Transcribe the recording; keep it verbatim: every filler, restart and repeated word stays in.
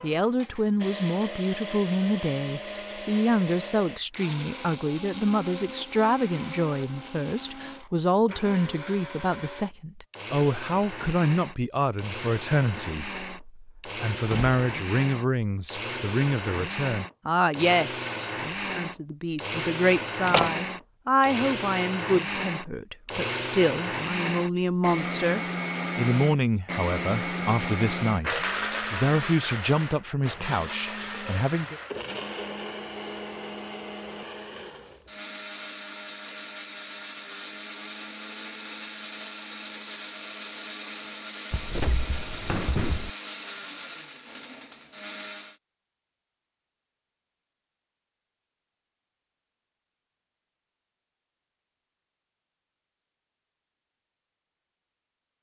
The elder twin was more beautiful than the day, the younger so extremely ugly that the mother's extravagant joy in the first was all turned to grief about the second. Oh, how could I not be ardent for eternity, and for the marriage ring of rings, the ring of the return? Ah, yes, answered the beast with a great sigh. I hope I am good-tempered, but still I am only a monster. In the morning, however, after this night, Zarathustra jumped up from his couch, and having...